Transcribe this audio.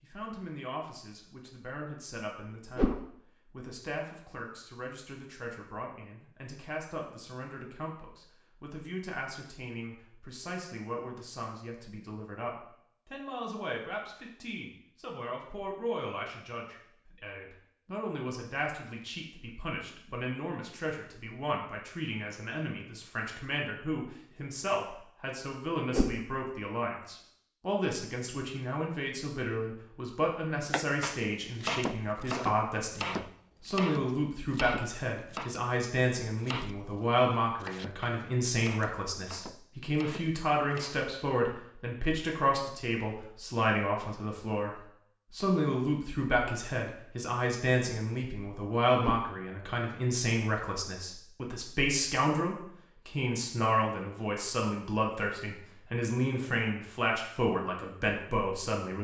He found him in the offices which the Baron had set up in the town, with a staff of clerks to register the treasure brought in, and to cast up the surrendered account books, with a view to ascertaining precisely what were the sums yet to be delivered up. 10 miles away, perhaps 15. Somewhere off Port Royal, I should judge," he added. Not only was a dastardly cheat to be punished, but an enormous treasure to be won by treating as an enemy this French commander who, himself, had so villainously broke the alliance. All this against which he now inveighed so bitterly was but a necessary stage in the shaping of his odd destiny. Suddenly Le Loup threw back his head, his eyes dancing and leaping with a wild mockery and a kind of insane recklessness. He came a few tottering steps forward, then pitched across the table, sliding off onto the floor. Suddenly Le Loup threw back his head, his eyes dancing and leaping with a wild mockery and a kind of insane recklessness. "With this base scoundrel?" Kane snarled in a voice suddenly bloodthirsty, and his lean frame flashed forward like a bent bow suddenly